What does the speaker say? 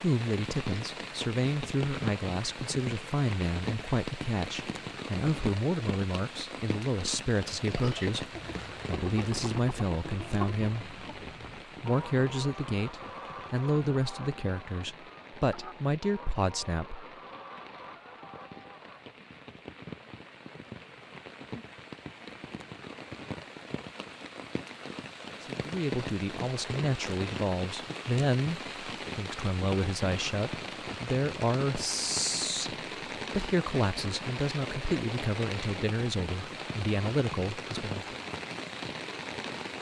who, Lady Tippins, surveying through her eyeglass, considers a fine man and quite a catch, and of whom Mortimer remarks, in the lowest spirits as he approaches, "I believe this is my fellow, confound him." More carriages at the gate, and lo the rest of the characters. But, my dear Podsnap, the agreeable duty almost naturally devolves. Then, thinks Twemlow with his eyes shut, there are but here collapses and does not completely recover until dinner is over, and the analytical has been